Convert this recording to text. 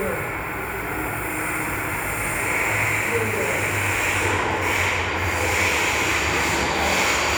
(no speech)